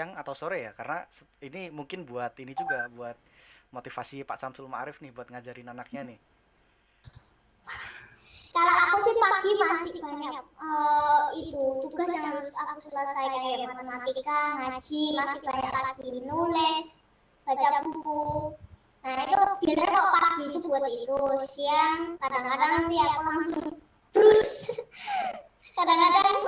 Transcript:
siang atau sore ya, karena ini mungkin buat ini juga buat motivasi Pak Samsul Ma'arif nih buat ngajarin anaknya nih. Kalau aku sih pagi masih banyak itu tugas yang harus aku selesaikan, kayak matematika, ngaji, masih banyak lagi nulis, baca buku. Nah itu biasanya kalau pagi itu buat itu. Siang kadang-kadang sih aku langsung terus kadang-kadang